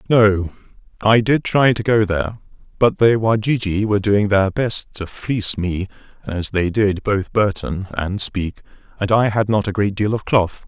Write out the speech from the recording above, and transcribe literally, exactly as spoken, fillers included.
No, I did try to go there, but the Wajiji were doing their best to fleece me, as they did both Burton and Speke, and I had not a great deal of cloth,